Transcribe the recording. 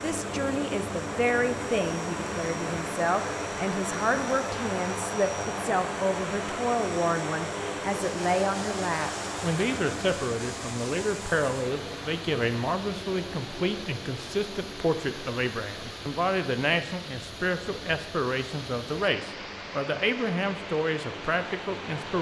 This journey is the very thing, he declared to himself, and his hard-worked hand slipped itself over her toil-worn one as it lay on her lap. When these are separated from the later parallels, they give a marvelously complete and consistent portrait of Abraham, embody the national and spiritual aspirations of the race. But the Abraham story is a practical inspiration